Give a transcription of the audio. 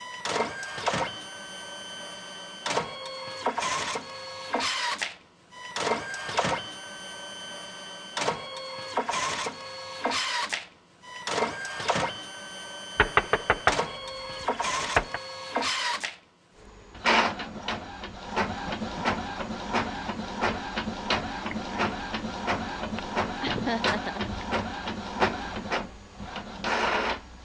(no speech)